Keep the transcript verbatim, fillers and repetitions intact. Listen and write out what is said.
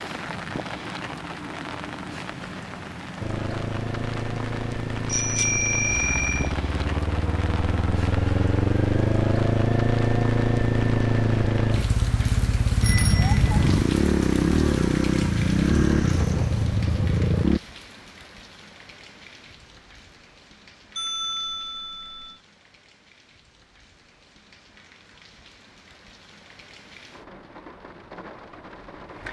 (no speech)